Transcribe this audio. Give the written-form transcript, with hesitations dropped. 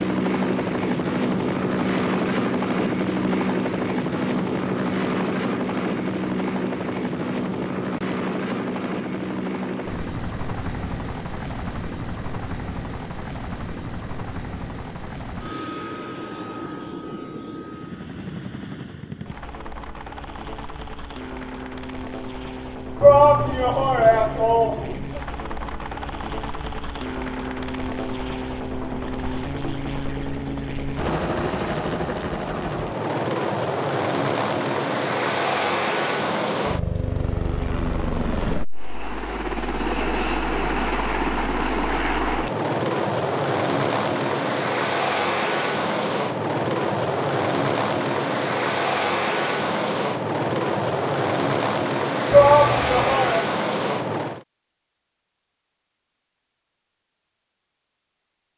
Drop your heart, asshole! Drop your heart!